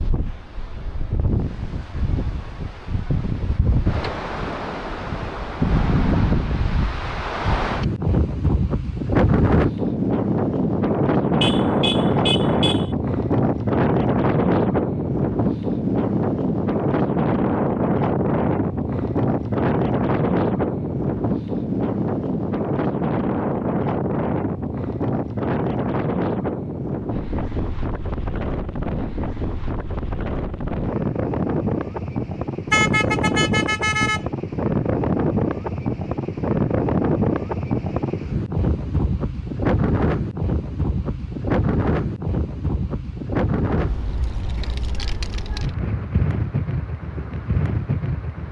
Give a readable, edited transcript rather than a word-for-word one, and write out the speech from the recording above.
(no speech)